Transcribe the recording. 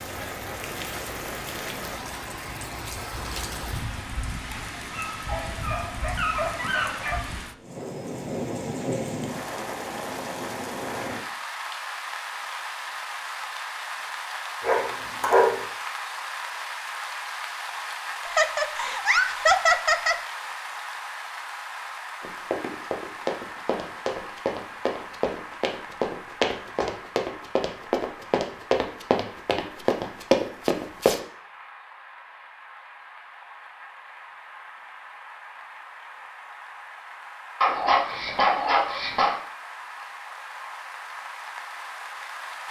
(no speech)